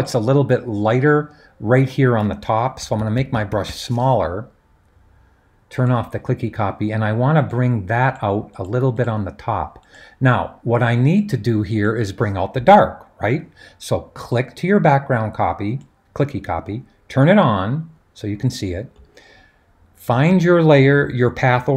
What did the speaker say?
It's a little bit lighter right here on the top, so I'm going to make my brush smaller, turn off the clicky copy, and I want to bring that out a little bit on the top. Now, what I need to do here is bring out the dark, right? So click to your background copy, clicky copy, turn it on so you can see it. Find your layer, your path